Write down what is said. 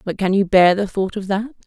But can you bear the thought of that?